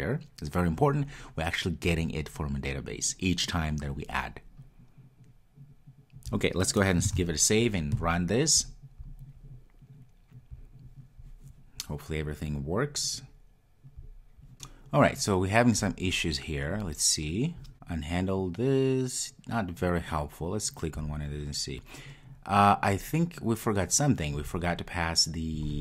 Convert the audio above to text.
It's very important. We're actually getting it from a database each time that we add. Okay, let's go ahead and give it a save and run this. Hopefully everything works. All right, so we're having some issues here. Let's see. Unhandle this, not very helpful. Let's click on one of these and see. I think we forgot something. We forgot to pass the